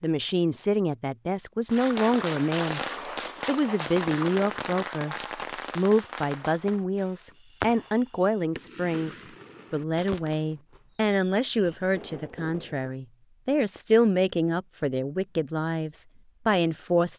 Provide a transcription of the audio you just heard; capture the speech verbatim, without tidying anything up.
The machine sitting at that desk was no longer a man. It was a busy New York broker, moved by buzzing wheels and uncoiling springs, but led away. And unless you have heard to the contrary, they are still making up for their wicked lives by enforced